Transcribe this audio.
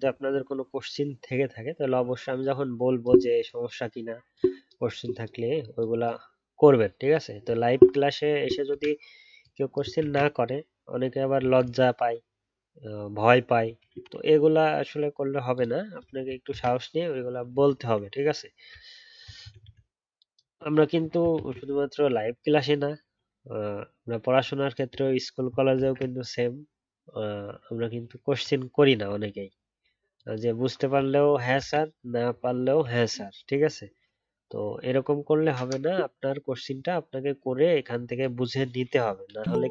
যদি আপনাদের কোনো কোশ্চিন থেকে থাকে তাহলে অবশ্যই আমি যখন বলবো যে সমস্যা কিনা কোশ্চিন থাকলে ওইগুলা করবেন, ঠিক আছে। তো লাইভ ক্লাসে এসে যদি কেউ কোশ্চিন না করে, অনেকে আবার লজ্জা পায়, ভয় পায়, তো এগুলা আসলে করলে হবে না। আপনাকে একটু সাহস নিয়ে ওইগুলা বলতে হবে, ঠিক আছে। আমরা কিন্তু শুধুমাত্র লাইভ ক্লাসে না, আমরা পড়াশোনার ক্ষেত্রেও স্কুল কলেজেও কিন্তু সেম, আমরা কিন্তু কোশ্চিন করি না অনেকেই, যে বুঝতে পারলেও হ্যাঁ স্যার, না পারলেও হ্যাঁ স্যার, ঠিক আছে। তো এরকম করলে হবে না, আপনার কোশ্চিনটা আপনাকে করে এখান থেকে বুঝে নিতে হবে, না হলে